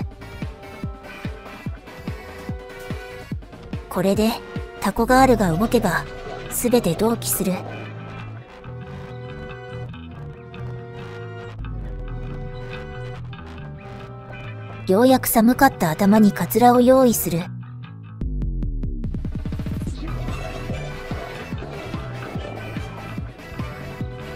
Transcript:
これでタコガールが動けば全て同期する。ようやく寒かった頭にカツラを用意する。